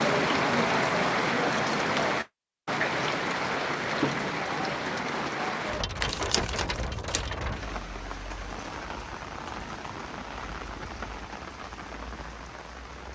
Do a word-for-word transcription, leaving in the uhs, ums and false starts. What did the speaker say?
(no speech)